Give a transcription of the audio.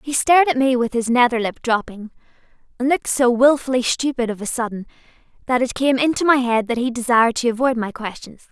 He stared at me with his nether lip dropping, and looked so willfully stupid of a sudden that it came into my head that he desired to avoid my questions.